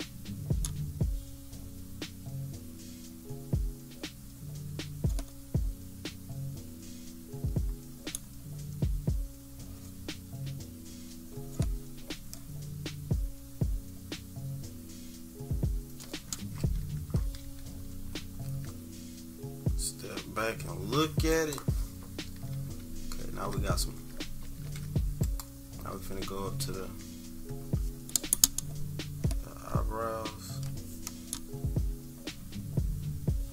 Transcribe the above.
Back and look at it. Okay, now we got some. Now we're finna go up to the eyebrows.